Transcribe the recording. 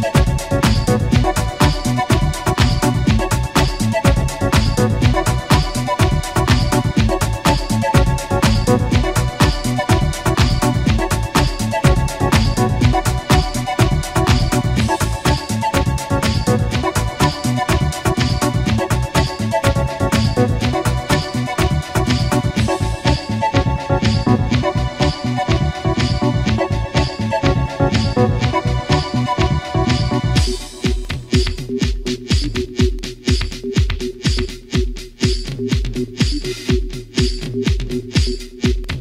(no speech)